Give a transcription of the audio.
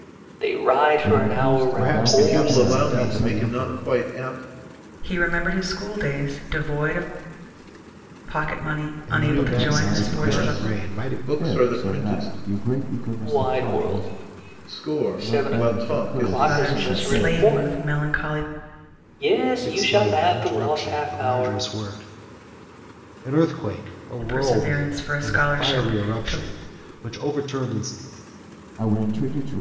They ride for an hour around. The people around me to make him not quite apt. He remembered his school days, devoid of pocket money, unable to join the sports of books are the printed. Wide world. Score. 7 o'clock. Slave with melancholy. Yes, you shall have the lost half hour. An earthquake, a perseverance for a scholarship, fiery eruption, which overturned. I will treat you